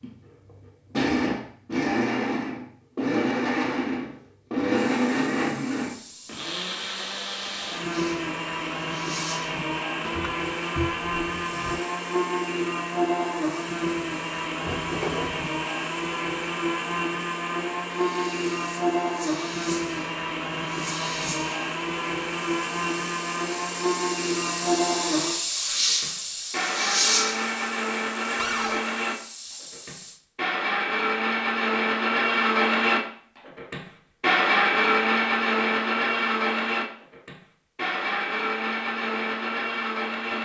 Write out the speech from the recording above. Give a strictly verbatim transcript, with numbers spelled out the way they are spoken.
(no speech)